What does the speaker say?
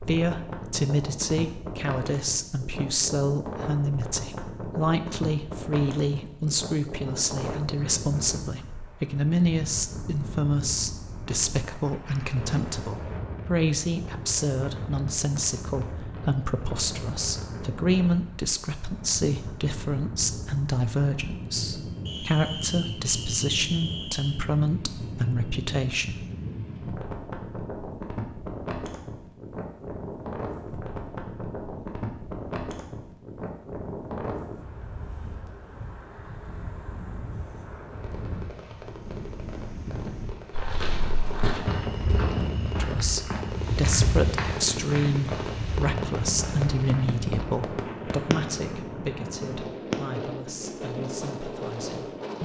Fear, timidity, cowardice and pusillanimity. Lightly, freely, unscrupulously and irresponsibly. Ignominious, infamous, despicable and contemptible. Crazy, absurd, nonsensical and preposterous. Agreement, discrepancy, difference and divergence. Character, disposition, temperament and reputation. Desperate, extreme, reckless and irremediable. Dogmatic, bigoted, libelous and unsympathising.